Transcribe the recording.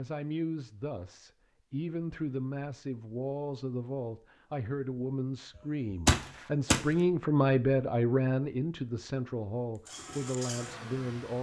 As I mused thus, even through the massive walls of the vault, I heard a woman scream, and springing from my bed, I ran into the central hall, where the lamps burned all